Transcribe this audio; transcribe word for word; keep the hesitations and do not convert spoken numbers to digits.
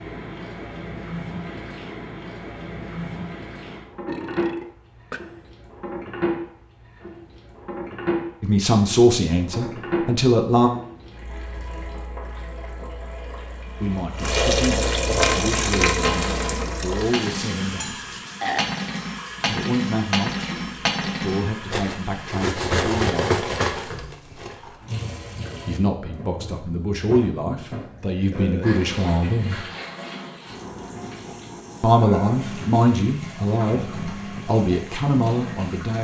Give me some saucy answer until at last we might be picking which word for all was said and done. And it won't matter much. We'll have to take back pay for all we want. You've not been boxed up in the bush all your life, though you've been a goodish while there. I'm alive, mind you, alive. I'll be at Cunnamulla on the day